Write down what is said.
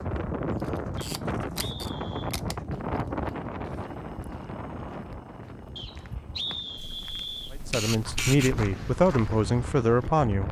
Settlements immediately, without imposing further upon you.